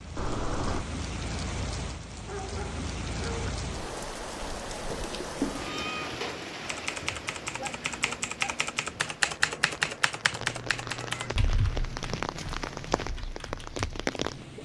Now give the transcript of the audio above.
(no speech)